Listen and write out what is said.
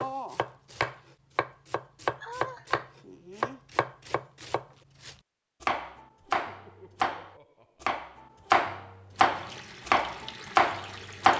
Oh. Mhm.